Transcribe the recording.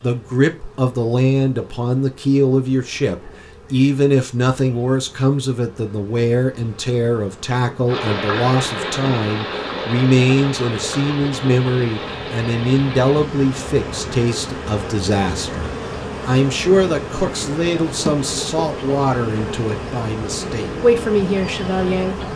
the grip of the land upon the keel of your ship, even if nothing worse comes of it than the wear and tear of tackle and the loss of time, remains in a seaman's memory and an indelibly fixed taste of disaster. I'm sure the cooks ladled some salt water into it by mistake. Wait for me here, Chevalier.